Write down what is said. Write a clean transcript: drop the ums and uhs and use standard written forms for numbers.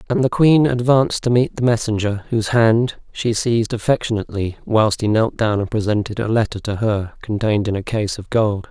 And the queen advanced to meet the messenger, whose hand she seized affectionately whilst he knelt down and presented a letter to her, contained in a case of gold.